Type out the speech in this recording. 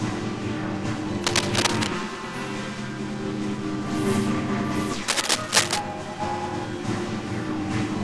(no speech)